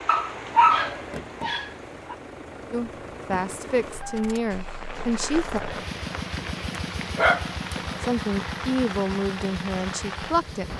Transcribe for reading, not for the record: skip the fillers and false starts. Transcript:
Fast fix to near, and she felt something evil moved in her, and she plucked it